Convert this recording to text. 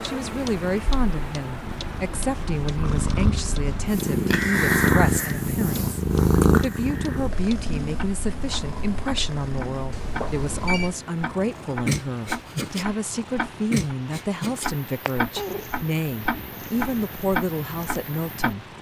She was really very fond of him, excepting when he was anxiously attentive to Edith's dress and appearance. With a view to her beauty making a sufficient impression on the world, it was almost ungrateful in her to have a secret feeling that the Helston vicarage, nay, even the poor little house at Milton,